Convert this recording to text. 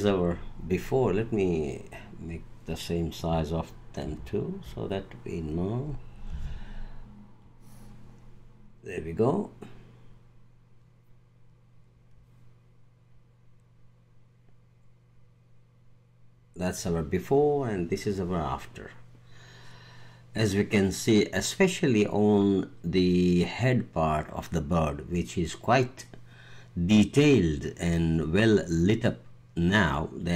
Our before, let me make the same size of them too, so that we know. There we go. That's our before, and this is our after. As we can see, especially on the head part of the bird, which is quite detailed and well lit up now,